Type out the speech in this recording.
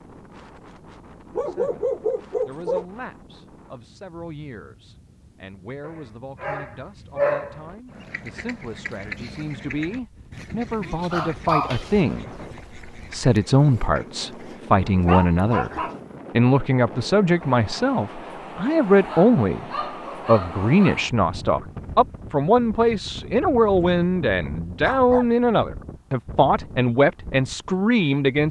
There was a lapse of several years. And where was the volcanic dust all that time? The simplest strategy seems to be, never bother to fight a thing. Set its own parts, fighting one another. In looking up the subject myself, I have read only of greenish Nostoc, up from one place in a whirlwind and down in another, have fought and wept and screamed against